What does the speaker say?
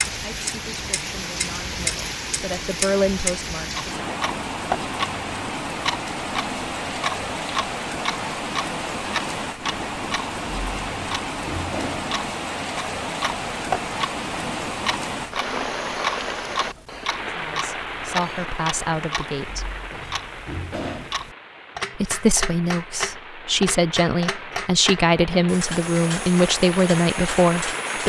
Type superscription was non-committal, but at the Berlin postmark. Saw her pass out of the gate. "It's this way, Noakes," she said gently, as she guided him into the room in which they were the night before.